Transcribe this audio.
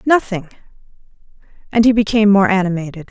Nothing. And he became more animated.